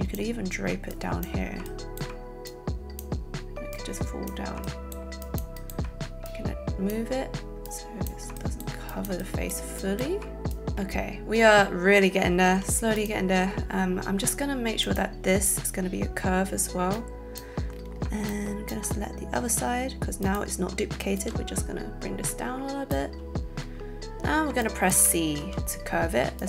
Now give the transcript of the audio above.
You could even drape it down here. It could just fall down. You can move it so this doesn't cover the face fully. Okay, we are really getting there, slowly getting there. I'm just gonna make sure that this is gonna be a curve as well. And I'm gonna select the other side because now it's not duplicated. We're just gonna bring this down a little bit. And we're gonna press C to curve it.